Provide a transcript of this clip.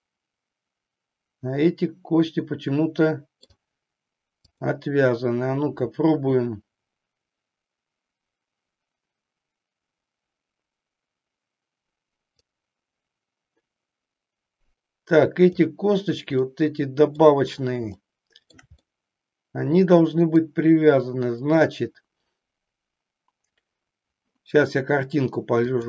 А эти кости почему-то отвязаны. А ну-ка, пробуем. Так, эти косточки, вот эти добавочные, они должны быть привязаны. Значит, сейчас я картинку полежу.